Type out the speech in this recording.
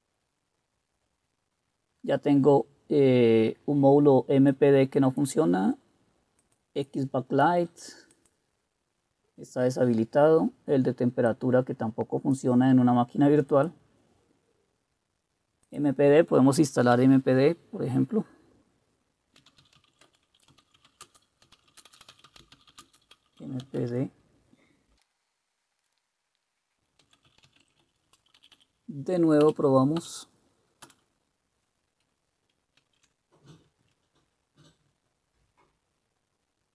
Ya tengo un módulo MPD que no funciona. X-Backlight está deshabilitado. El de temperatura que tampoco funciona en una máquina virtual. MPD, podemos instalar MPD, por ejemplo. MPD. De nuevo probamos.